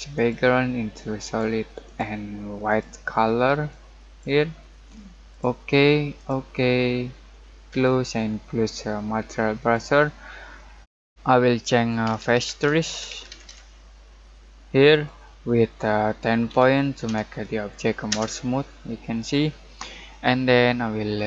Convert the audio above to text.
the background into solid and white color here. Okay, close and close material browser. I will change face trace here with 10 points to make the object more smooth, you can see, and then I will